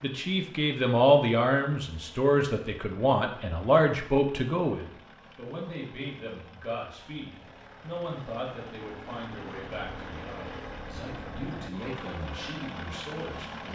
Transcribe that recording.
The chief gave them all the arms and stores that they could want, and a large boat to go in. But when they bade them Godspeed, no one thought that they would find their way back to the island. "It's like you to make them sheathe their swords.